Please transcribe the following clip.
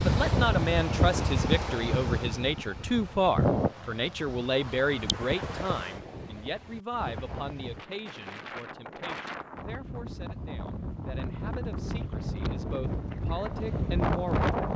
But let not a man trust his victory over his nature too far, for nature will lay buried a great time, and yet revive upon the occasion or temptation. Therefore set it down, that an habit of secrecy is both politic and moral.